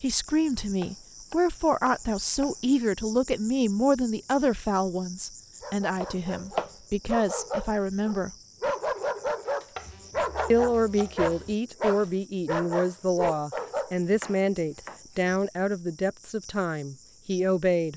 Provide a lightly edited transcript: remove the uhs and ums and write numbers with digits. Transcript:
He screamed to me, "Wherefore art thou so eager to look at me more than the other foul ones?" And I to him, "Because, if I remember, kill or be killed, eat or be eaten was the law, and this mandate, down out of the depths of time, he obeyed.